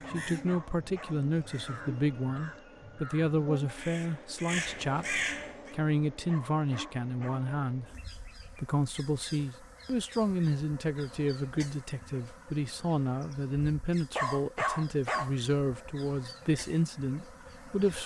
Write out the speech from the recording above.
She took no particular notice of the big one, but the other was a fair, slight chap, carrying a tin varnish can in one hand. The constable seized. He was strong in his integrity of a good detective, but he saw now that an impenetrable, attentive reserve towards this incident would have